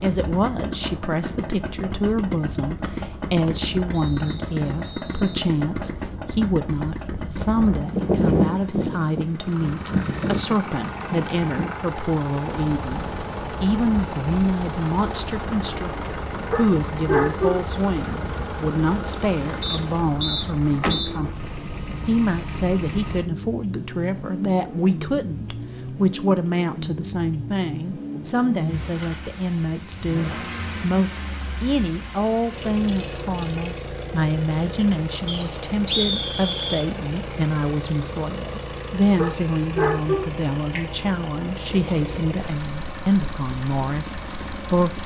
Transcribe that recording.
As it was, she pressed the picture to her bosom as she wondered if, perchance, he would not someday come out of his hiding to meet a serpent had entered her poor little England. Even the green-eyed monster constructor, who, if given full swing, would not spare a bone of her meager comfort. He might say that he couldn't afford the trip, or that we couldn't, which would amount to the same thing. Some days they let the inmates do most any old thing that's harmless. My imagination was tempted of Satan, and I was misled. Then, feeling her own fidelity challenged, she hastened to add, and upon Morris, for